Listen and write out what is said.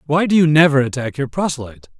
Why do you never attack your proselyte?